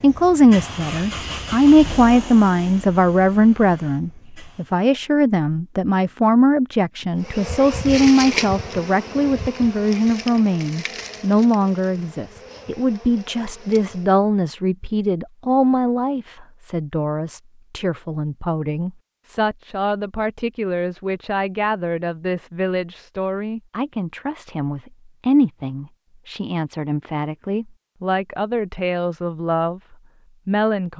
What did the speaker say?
In closing this letter, I may quiet the minds of our reverend brethren if I assure them that my former objection to associating myself directly with the conversion of Romaine no longer exists. "It would be just this dullness repeated all my life," said Doris, tearful and pouting. "Such are the particulars which I gathered of this village story." "I can trust him with anything," she answered emphatically. "Like other tales of love, melancholy